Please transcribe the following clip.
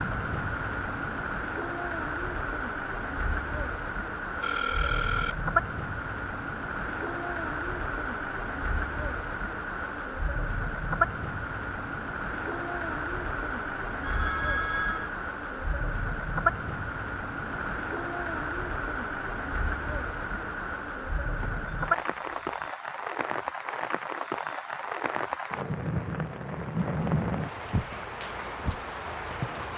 (no speech)